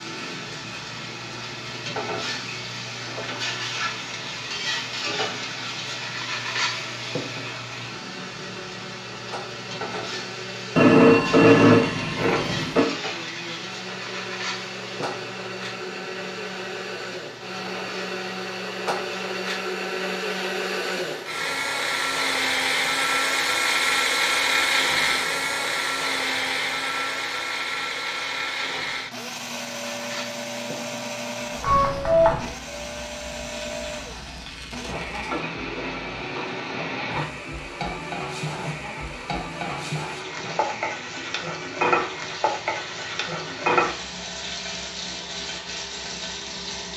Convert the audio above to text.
(no speech)